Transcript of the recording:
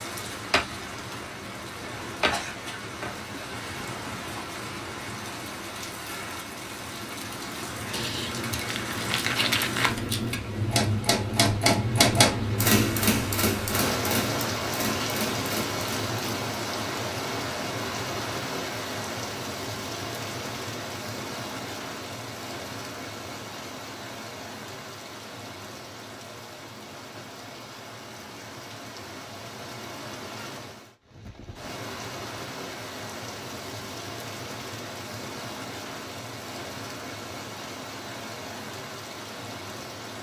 (no speech)